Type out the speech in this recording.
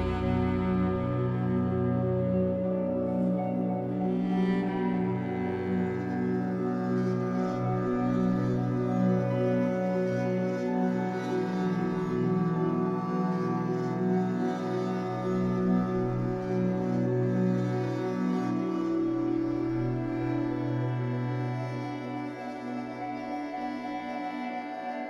(no speech)